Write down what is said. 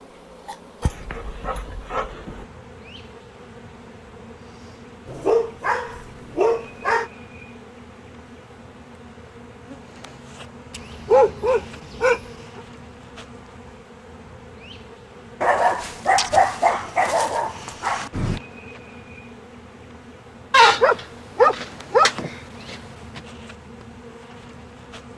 (no speech)